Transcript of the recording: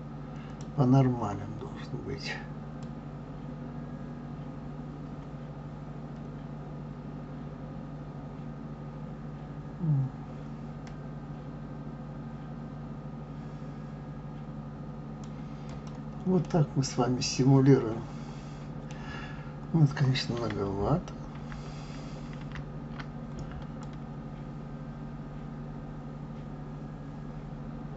По нормальным должен быть. Вот так мы с вами симулируем. Вот, конечно, многовато.